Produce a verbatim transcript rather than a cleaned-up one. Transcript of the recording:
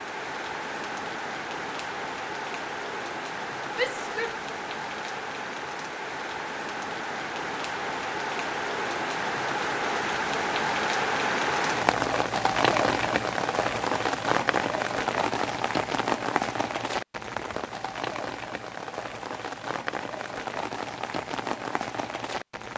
(no speech)